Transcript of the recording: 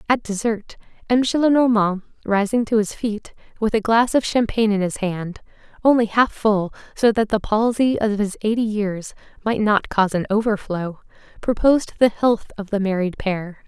At dessert, M. Gillenormand, rising to his feet, with a glass of champagne in his hand, only half full so that the palsy of his 80 years might not cause an overflow, proposed the health of the married pair.